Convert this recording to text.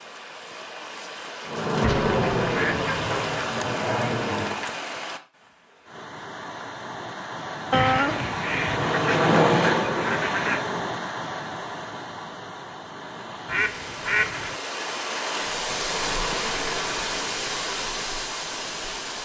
(no speech)